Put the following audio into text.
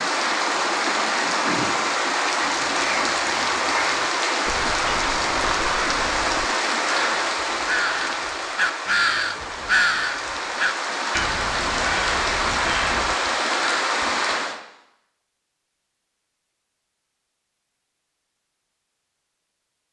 (no speech)